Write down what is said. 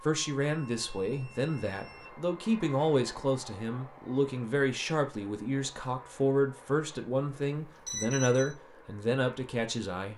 First she ran this way, then that, though keeping always close to him, looking very sharply with ears cocked forward first at one thing, then another, and then up to catch his eye.